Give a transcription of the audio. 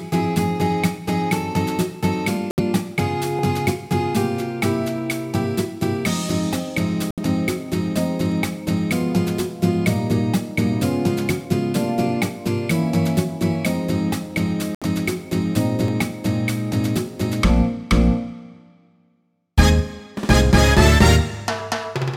(no speech)